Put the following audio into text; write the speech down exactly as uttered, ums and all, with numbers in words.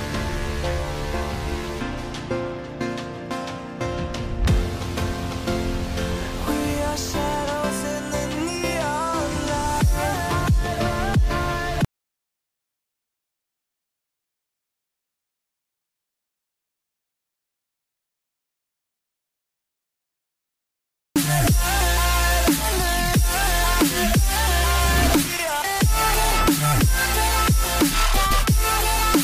(no speech)